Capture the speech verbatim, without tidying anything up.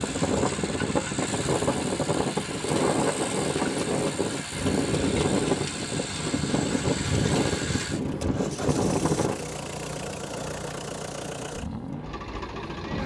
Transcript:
(no speech)